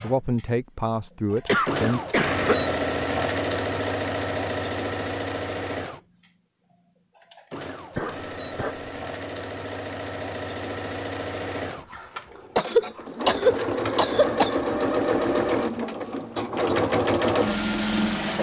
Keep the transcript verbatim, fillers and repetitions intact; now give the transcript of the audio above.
Wapentake passed through it, then...